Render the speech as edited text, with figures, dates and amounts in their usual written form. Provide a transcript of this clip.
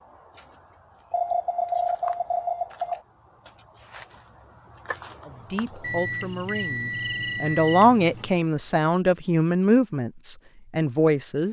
Deep ultramarine, and along it came the sound of human movements and voices